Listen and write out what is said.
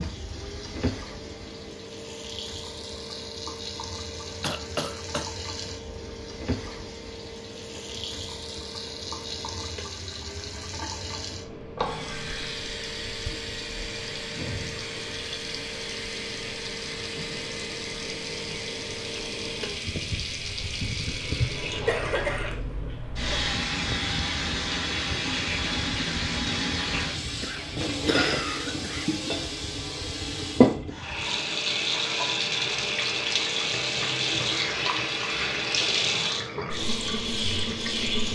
(no speech)